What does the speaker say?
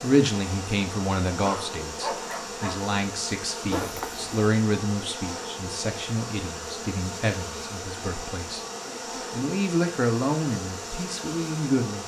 Originally, he came from one of the Gulf states. His lank 6 feet, slurring rhythm of speech, and sectional idioms giving evidence of his birthplace. And leave liquor alone and peacefully and goodly.